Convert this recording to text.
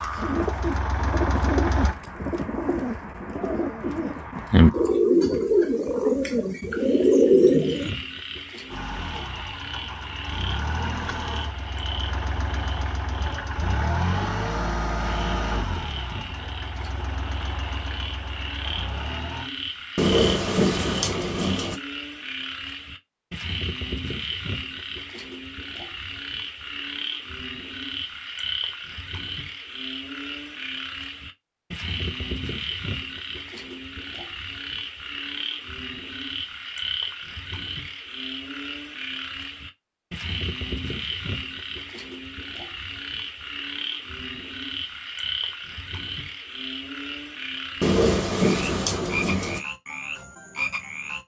Mm.